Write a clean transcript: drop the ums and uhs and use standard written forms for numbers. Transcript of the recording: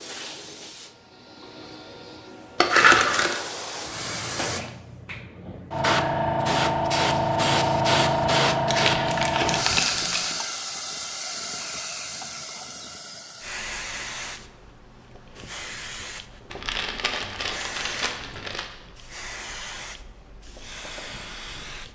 (no speech)